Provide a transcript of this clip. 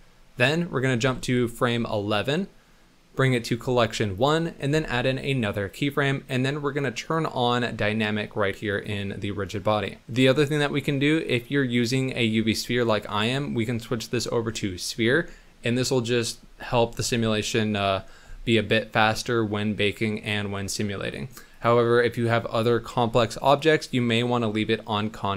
Then we're going to jump to frame 11, bring it to collection 1, and then add in another keyframe, and then we're going to turn on dynamic right here in the rigid body. The other thing that we can do, if you're using a UV sphere like I am, we can switch this over to sphere, and this will just help the simulation be a bit faster when baking and when simulating. However, if you have other complex objects, you may want to leave it on contour.